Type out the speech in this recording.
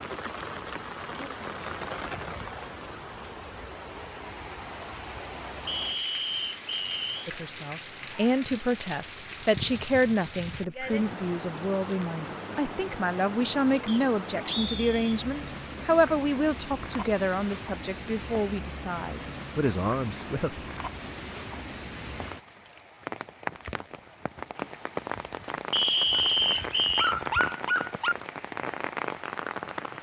Herself, and to protest that she cared nothing for the prudent views of worldly-minded. I think, my love, we shall make no objection to the arrangement. However, we will talk together on the subject before we decide. Put his arms. Well,